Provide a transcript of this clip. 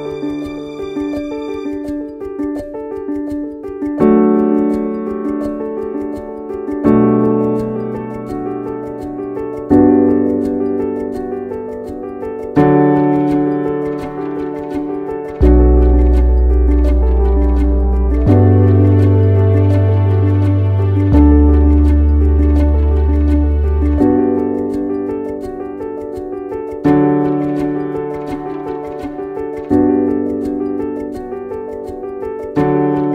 (no speech)